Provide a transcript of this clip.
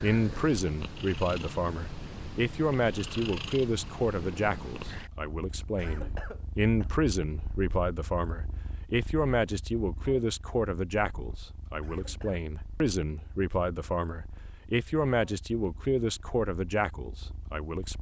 "In prison," replied the farmer. "If your majesty will clear this court of the jackals, I will explain." "In prison," replied the farmer. "If your majesty will clear this court of the jackals, I will explain." "Prison," replied the farmer. "If your majesty will clear this court of the jackals, I will explain."